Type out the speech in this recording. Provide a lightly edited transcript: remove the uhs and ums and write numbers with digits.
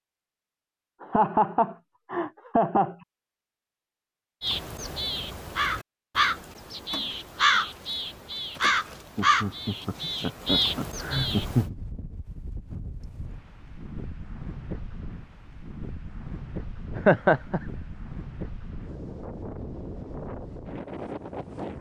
(no speech)